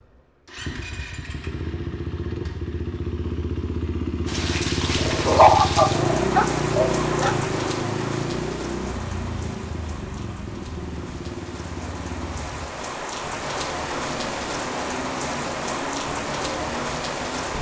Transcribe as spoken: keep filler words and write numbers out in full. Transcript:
(no speech)